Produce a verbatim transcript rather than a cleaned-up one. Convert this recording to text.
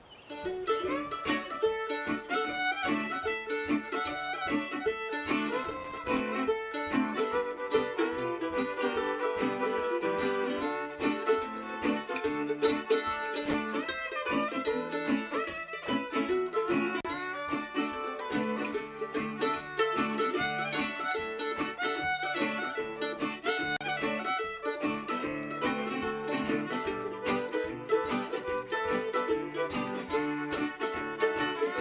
(no speech)